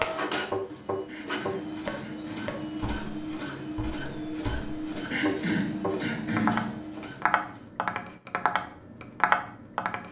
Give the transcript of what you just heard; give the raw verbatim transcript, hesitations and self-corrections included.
(no speech)